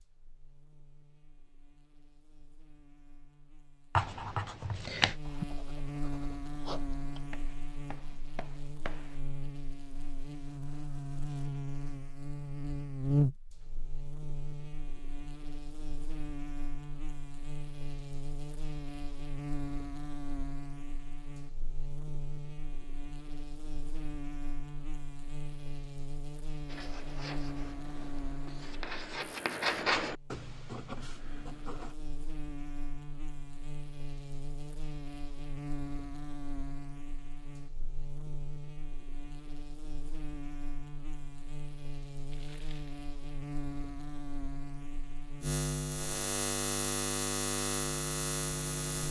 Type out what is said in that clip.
(no speech)